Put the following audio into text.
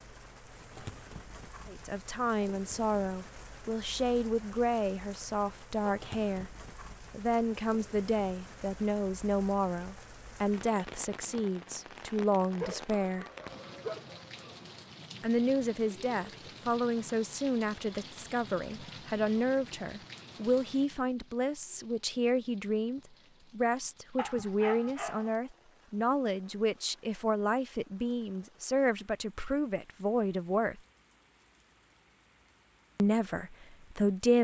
Of time and sorrow will shade with gray her soft dark hair. Then comes the day that knows no morrow, and death succeeds to long despair. And the news of his death, following so soon after the discovery, had unnerved her. Will he find bliss which here he dreamed, rest which was weariness on earth, knowledge which, if for life it beamed, served but to prove it void of worth? Never, though dim